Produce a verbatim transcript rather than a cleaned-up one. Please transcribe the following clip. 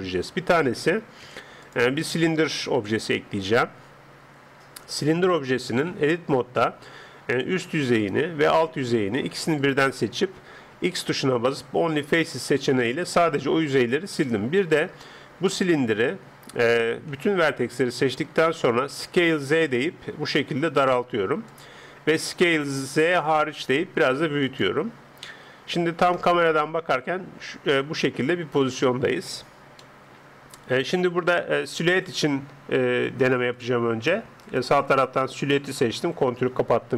göreceğiz. Bir tanesi e, bir silindir objesi ekleyeceğim. Silindir objesinin edit modda e, üst yüzeyini ve alt yüzeyini ikisini birden seçip X tuşuna basıp Only Faces seçeneğiyle sadece o yüzeyleri sildim. Bir de bu silindiri e, bütün vertexleri seçtikten sonra Scale Z deyip bu şekilde daraltıyorum. Ve Scale Z hariç deyip biraz da büyütüyorum. Şimdi tam kameradan bakarken e, bu şekilde bir pozisyondayız. E, şimdi burada e, silüet için e, deneme yapacağım önce. E, sağ taraftan silüeti seçtim. Kontürü kapattım.